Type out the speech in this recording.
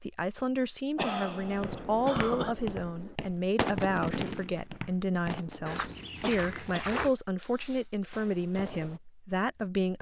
The Icelander seemed to have renounced all will of his own, and made a vow to forget and deny himself. Here my uncle's unfortunate infirmity met him, that of being